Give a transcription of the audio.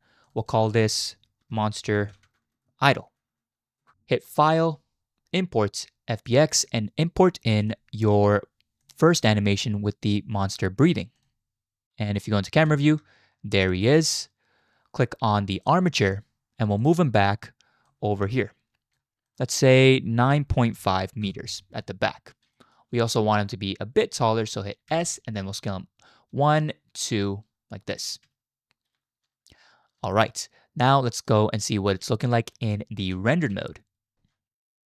We'll call this monster idle. Hit File, Import FBX, and import in your first animation with the monster breathing. And if you go into camera view, there he is. Click on the armature and we'll move him back over here. Let's say 9.5 meters at the back. We also want him to be a bit taller, so hit S and then we'll scale him 1, 2, like this. All right, now let's go and see what it's looking like in the rendered mode.